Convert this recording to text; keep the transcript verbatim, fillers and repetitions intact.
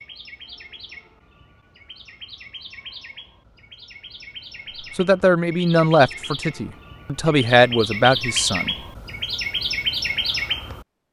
so that there may be none left for Titty. What Tubby had was about his son.